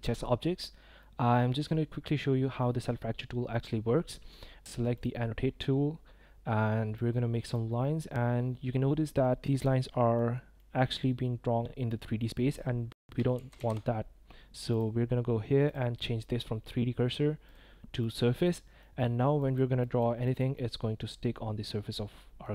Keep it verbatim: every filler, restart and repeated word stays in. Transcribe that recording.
test objects. I'm just going to quickly show you how the self-fracture tool actually works. Select the annotate tool, and we're going to make some lines, and you can notice that these lines are actually being drawn in the three D space, and we don't want that. So we're going to go here and change this from three D cursor to surface, and now when we're going to draw anything, it's going to stick on the surface of our